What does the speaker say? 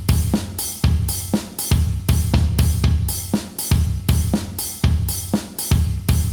(no speech)